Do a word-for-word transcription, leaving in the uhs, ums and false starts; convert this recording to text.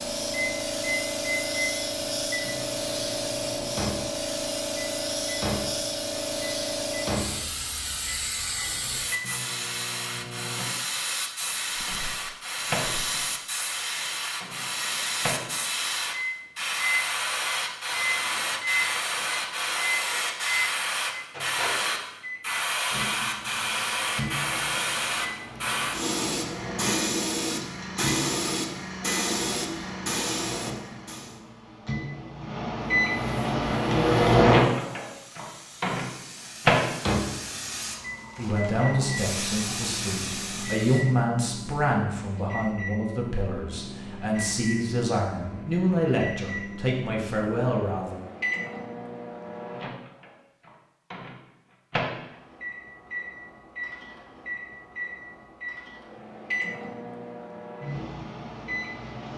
Down the steps into the street, a young man sprang from behind one of the pillars and seized his arm. Nuala Lecter, take my farewell rather.